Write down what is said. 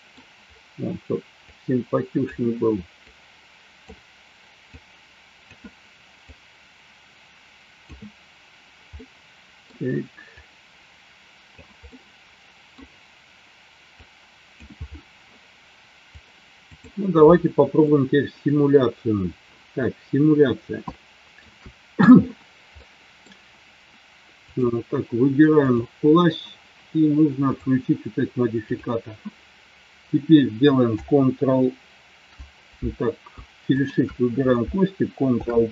Чтоб симпатюшный был. Так. Ну, давайте попробуем теперь симуляцию. Так, симуляция. Так, выбираем плащ и нужно отключить вот этот модификатор. Теперь делаем Ctrl. Так, через Shift выбираем кости, Ctrl